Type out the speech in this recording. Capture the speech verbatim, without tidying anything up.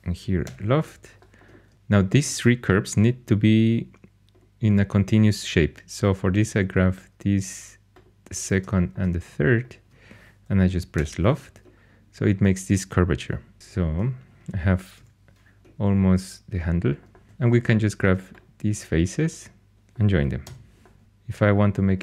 and here loft. Now these three curves need to be in a continuous shape. So for this I grab this, the second and the third, and I just press loft. So it makes this curvature. So I have almost the handle, and we can just grab these faces and join them. If I want to make